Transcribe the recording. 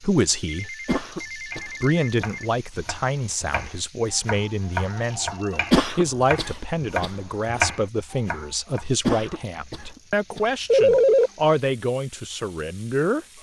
Who is he? Brian didn't like the tiny sound his voice made in the immense room. His life depended on the grasp of the fingers of his right hand. A question. Are they going to surrender?